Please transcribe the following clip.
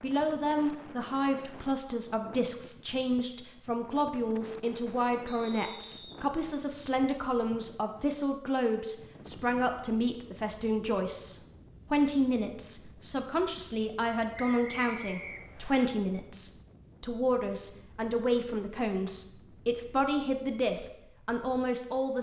Below them, the hived clusters of discs changed from globules into wide coronets. Coppices of slender columns of thistled globes sprang up to meet the festooned joists. 20 minutes. Subconsciously, I had gone on counting. 20 minutes. Toward us and away from the cones. Its body hid the disc, and almost all the